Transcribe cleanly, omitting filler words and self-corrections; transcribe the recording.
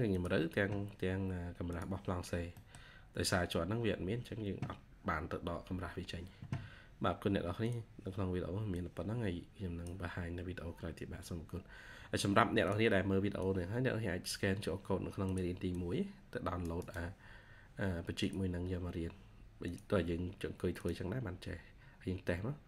nhưng mà đấy tiếng camera bọc lòng xe tại sao chọn năng viện miễn chẳng những bản tự đọ camera vi trình bà con này đó đi đừng không video miễn là nó ngày hiện năng bà hai là video cái thì bà xong con ở trong đắp này đó thì đại mơ video này hết nữa thì scan chỗ code nó không miễn tí mũi tự download bật trị mùi năng giờ mà riêng bây giờ dừng chọn cười thôi chẳng nát bàn trẻ hình tém á